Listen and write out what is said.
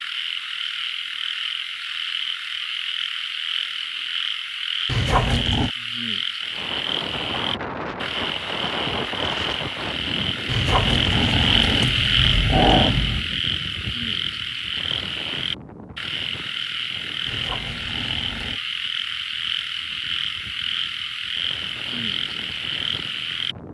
(no speech)